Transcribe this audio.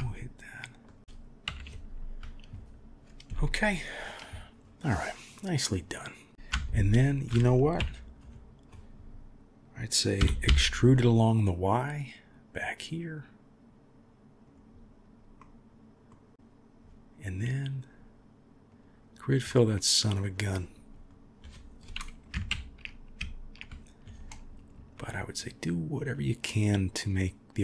We'll hit that. Okay. All right. Nicely done. And then, you know what? I'd say extrude it along the Y back here. And then grid fill that son of a gun. But I would say do whatever you can to make